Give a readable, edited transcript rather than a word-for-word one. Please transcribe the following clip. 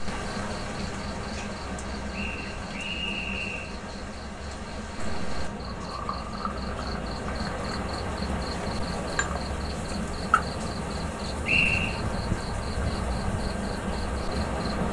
(no speech)